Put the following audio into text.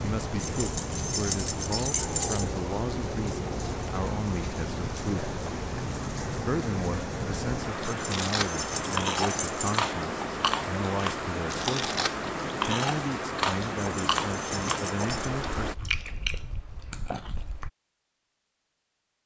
It must be true, for it is evolved from the laws of reason, our only test of truth. Furthermore, the sense of personality and the voice of conscience, analyzed to their sources, can only be explained by the assertion of an infinite